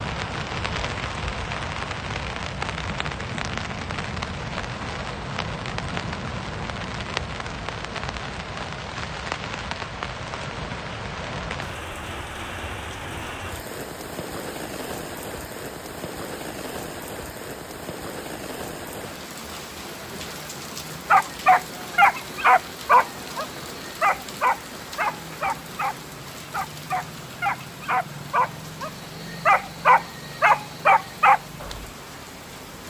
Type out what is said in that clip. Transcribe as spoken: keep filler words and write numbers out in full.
(no speech)